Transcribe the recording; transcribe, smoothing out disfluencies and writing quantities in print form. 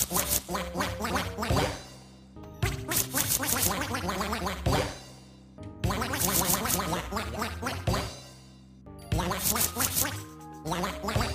(no speech)